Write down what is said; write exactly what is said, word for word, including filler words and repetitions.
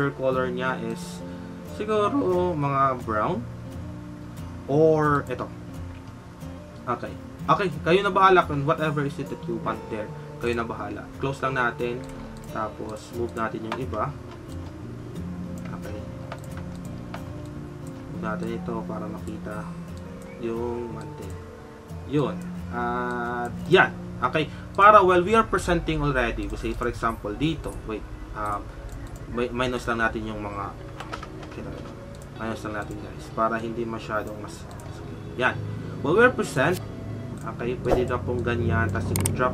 color niya is siguro mga brown or ito. Okay. Okay, kayo na bahala kung whatever is it that you want there. Kayo na bahala. Close lang natin. Tapos move natin yung iba. Okay. Move natin ito para makita yung mantel. Yun. At uh, yan. Okay. Para while we are presenting already, say for example dito, wait. Um, minus lang natin yung mga minus lang natin guys para hindi masyadong mas yan. While we are present, okay, pwede na pong ganyan, tapos i-drop